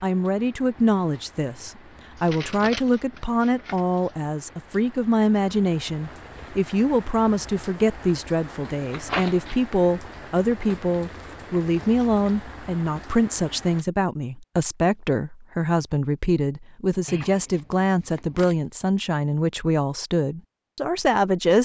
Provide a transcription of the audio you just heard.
I am ready to acknowledge this. I will try to look upon it all as a freak of my imagination. If you will promise to forget these dreadful days, and if other people, will leave me alone and not print such things about me." "A spectre," her husband repeated, with a suggestive glance at the brilliant sunshine in which we all stood. "Are savages.